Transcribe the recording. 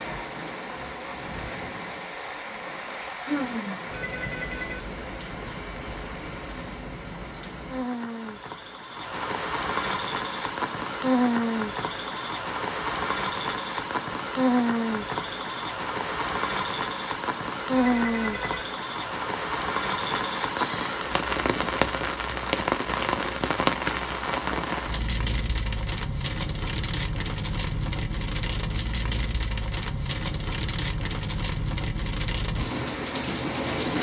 (no speech)